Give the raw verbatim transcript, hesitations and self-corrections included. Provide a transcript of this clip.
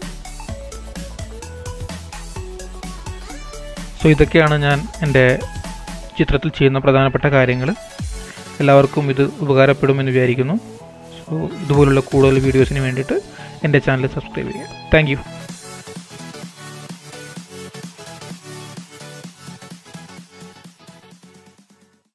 So ഇതൊക്കെയാണ് ഞാൻ എൻ്റെ ചിത്രത്തിൽ ചെയ്യുന്ന പ്രധാനപ്പെട്ട കാര്യങ്ങൾ. എല്ലാവർക്കും ഇത് ഉപകാരപ്പെടുമെന്ന് വിചാരിക്കുന്നു. സോ ഇതുപോലുള്ള കൂടുതൽ വീഡിയോസിന് വേണ്ടിയിട്ട് എൻ്റെ ചാനൽ സബ്സ്ക്രൈബ് ചെയ്യുക. Thank you.